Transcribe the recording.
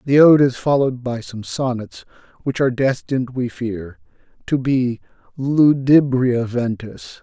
The ode is followed by some sonnets, which are destined, we fear, to be ludibria ventus,